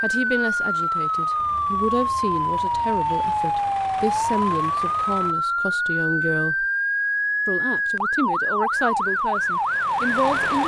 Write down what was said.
Had he been less agitated, he would have seen what a terrible effort this semblance of calmness cost a young girl. The act of a timid or excitable person involved